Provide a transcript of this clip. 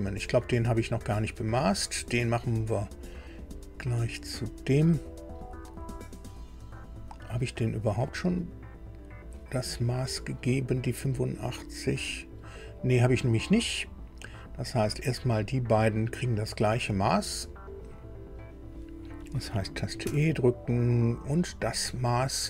Ich glaube, den habe ich noch gar nicht bemaßt. Den machen wir gleich zu dem. Habe ich den überhaupt schon das Maß gegeben, die 85? Ne, habe ich nämlich nicht. Das heißt, erstmal die beiden kriegen das gleiche Maß. Das heißt, Taste E drücken und das Maß